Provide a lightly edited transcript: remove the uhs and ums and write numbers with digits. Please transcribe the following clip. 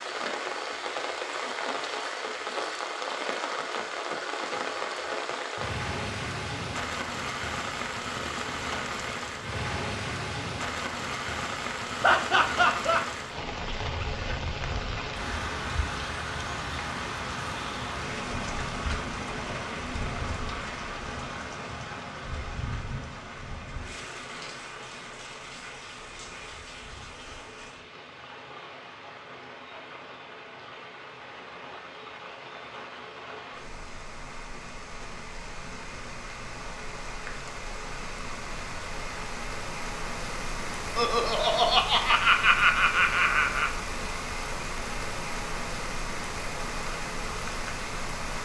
(no speech)